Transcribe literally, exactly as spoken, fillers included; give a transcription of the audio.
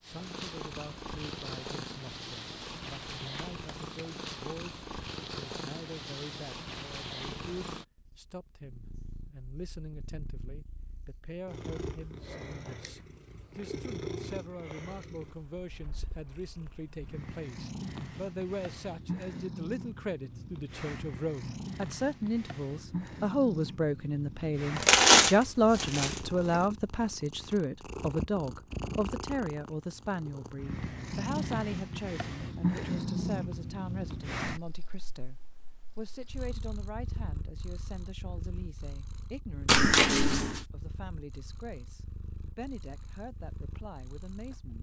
Sancho was about to try to smoke them, but in the might of the bird's voice, which was neither very bad nor very good, stopped him, and listening attentively, the pair heard him saying this: "It is true that several remarkable conversions had recently taken place, but they were such as did little credit to the Church of Rome." At certain intervals a hole was broken in the paling, just large enough to allow of the passage through it of a dog, of the terrier or the spaniel breed. The house Ali had chosen, and which was to serve as a town residence to Monte Cristo, was situated on the right hand as you ascend the Champs Elysees. Ignorant of the family disgrace, Bennydeck heard that reply with amazement.